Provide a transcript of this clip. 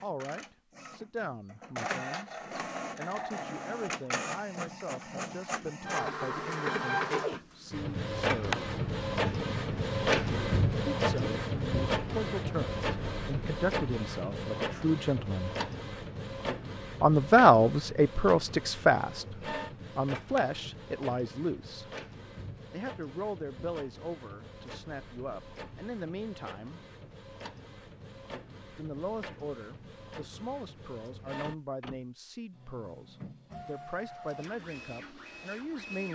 All right, sit down, my friend, and I'll teach you everything I myself have just been taught by the Englishman H.C. Searle. He did so in the most cordial terms, and conducted himself like a true gentleman. On the valves a pearl sticks fast, on the flesh it lies loose. They have to roll their bellies over to snap you up, and in the meantime, in the lowest order, the smallest pearls are known by the name seed pearls. They're priced by the measuring cup and are used mainly